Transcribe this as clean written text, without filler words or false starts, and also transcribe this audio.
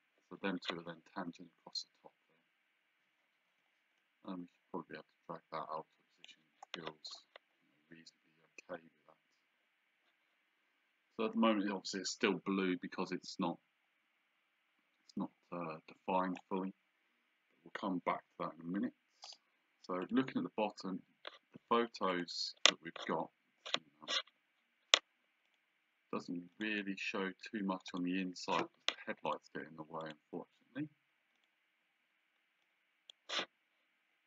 for them two are then tangent across the top there. You should probably be able to drag that out to a position that feels reasonably okay with that. So at the moment, obviously, it's still blue because it's not defined fully. But we'll come back to that in a minute. So looking at the bottom, the photos that we've got doesn't really show too much on the inside because the headlights get in the way, unfortunately.